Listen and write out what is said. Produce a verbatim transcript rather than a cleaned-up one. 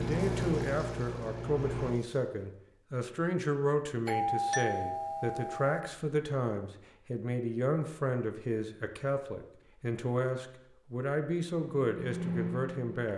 A day or two after October twenty-second, a stranger wrote to me to say that the Tracts for the Times had made a young friend of his a Catholic, and to ask, would I be so good as to convert him back